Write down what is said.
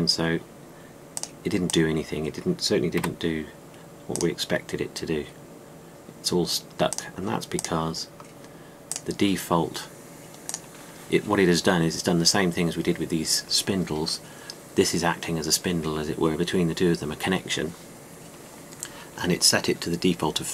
So it didn't do anything. It certainly didn't do what we expected it to do. It's all stuck, and that's because the default, what it has done is it's done the same thing as we did with these spindles. This is acting as a spindle, as it were, between the two of them, a connection, and it set it to the default of